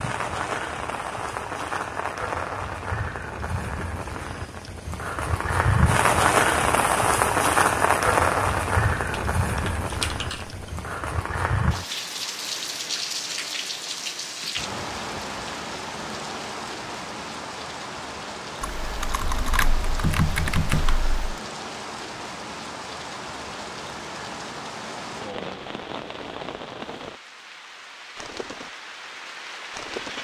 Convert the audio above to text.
(no speech)